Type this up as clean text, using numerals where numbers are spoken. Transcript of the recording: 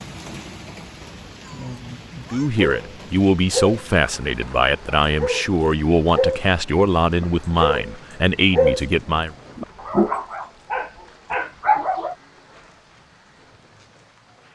You hear it. You will be so fascinated by it that I am sure you will want to cast your lot in with mine and aid me to get my...